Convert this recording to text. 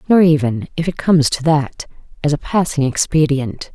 nor even, if it comes to that, as a passing expedient.